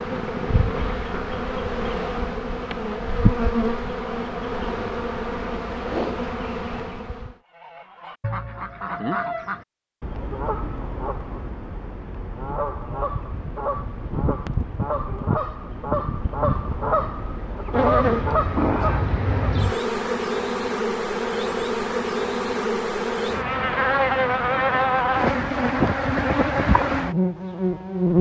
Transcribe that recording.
(no speech)